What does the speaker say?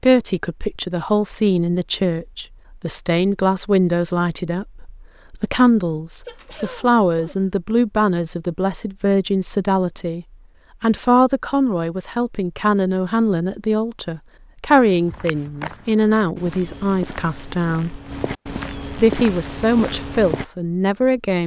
Gertie could picture the whole scene in the church, the stained glass windows lighted up, the candles, the flowers and the blue banners of the Blessed Virgin's sodality, and Father Conroy was helping Canon O'Hanlon at the altar, carrying things in and out with his eyes cast down, as if he was so much filth and never again